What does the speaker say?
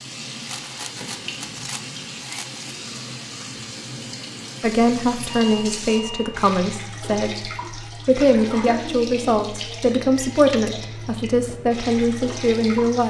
Again half turning his face to the Commons, said, "With him in the actual result, they become subordinate, as it is their tendency to do in real life.